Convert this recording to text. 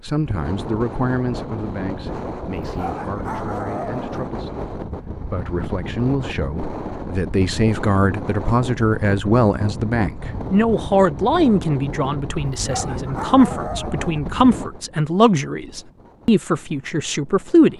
Sometimes the requirements of the banks may seem arbitrary and troublesome, but reflection will show that they safeguard the depositor as well as the bank. No hard line can be drawn between necessities and comforts, between comforts and luxuries. For future superfluity.